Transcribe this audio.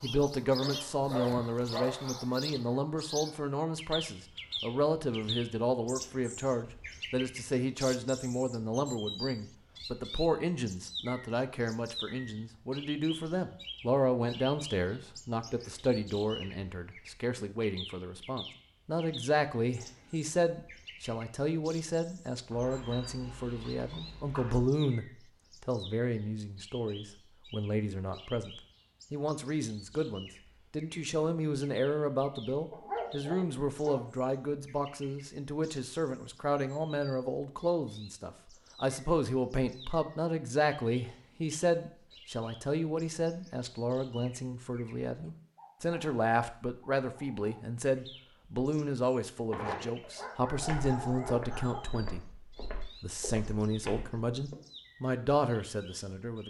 He built a government sawmill on the reservation with the money, and the lumber sold for enormous prices. A relative of his did all the work free of charge. That is to say, he charged nothing more than the lumber would bring. But the poor Injuns, not that I care much for Injuns, what did he do for them? Laura went downstairs, knocked at the study door, and entered, scarcely waiting for the response. Not exactly. He said... Shall I tell you what he said? Asked Laura, glancing furtively at him. Uncle Balloon tells very amusing stories when ladies are not present. He wants reasons, good ones. Didn't you show him he was in error about the bill? His rooms were full of dry goods boxes, into which his servant was crowding all manner of old clothes and stuff. I suppose he will paint pub... Not exactly. He said... Shall I tell you what he said? Asked Laura, glancing furtively at him. Senator laughed, but rather feebly, and said, Balloon is always full of his jokes. Hopperson's influence ought to count 20. The sanctimonious old curmudgeon. My daughter, said the senator with a